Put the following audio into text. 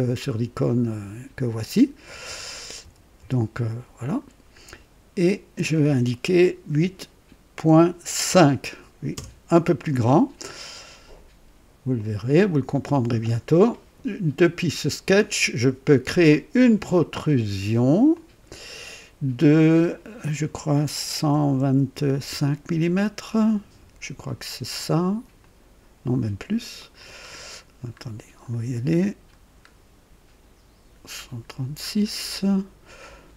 sur l'icône que voici. Donc voilà. Et je vais indiquer 8.5. Oui, un peu plus grand. Vous le verrez, vous le comprendrez bientôt. Depuis ce sketch, je peux créer une protrusion de, je crois, 125 mm. Je crois que c'est ça. Non, même plus. Attendez, on va y aller. 136.